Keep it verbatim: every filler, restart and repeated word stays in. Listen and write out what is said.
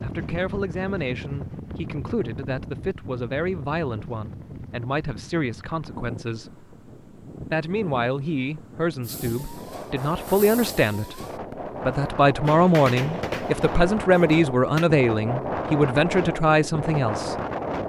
After careful examination, he concluded that the fit was a very violent one, and might have serious consequences. That meanwhile he, Herzenstube, did not fully understand it, but that by tomorrow morning, if the present remedies were unavailing, he would venture to try something else.